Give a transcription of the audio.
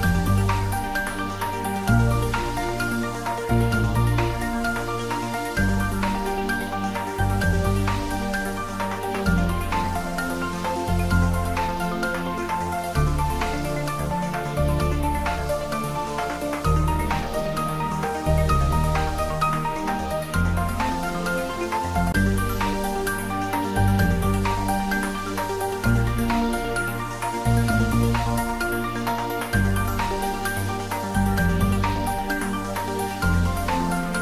(no speech)